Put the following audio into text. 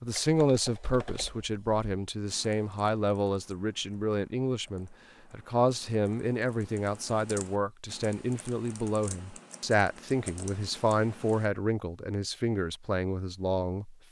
But the singleness of purpose which had brought him to the same high level as the rich and brilliant Englishman had caused him in everything outside their work to stand infinitely below him. Sat thinking with his fine forehead wrinkled and his fingers playing with his long,